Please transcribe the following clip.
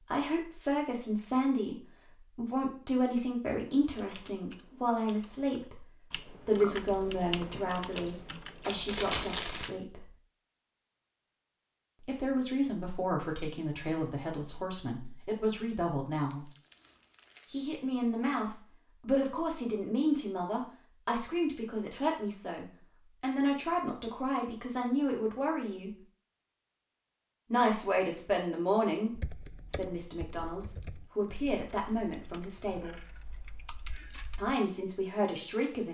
I hope Fergus and Sandy won't do anything very interesting while I'm asleep," the little girl murmured drowsily as she dropped off to sleep. If there was reason before for taking the trail of the Headless Horseman, it was redoubled now. "He hit me in the mouth, but of course he didn't mean to, Mother. I screamed because it hurt me so, and then I tried not to cry because I knew it would worry you." "Nice way to spend the morning," said Mr. McDonald, who appeared at that moment from the stables. "Time since we heard a shriek of